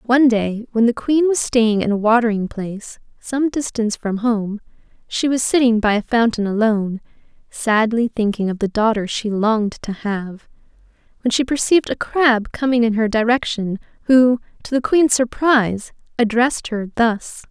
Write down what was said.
One day, when the queen was staying in a watering place, some distance from home, she was sitting by a fountain alone, sadly thinking of the daughter she longed to have, when she perceived a crab coming in her direction, who, to the queen's surprise, addressed her thus.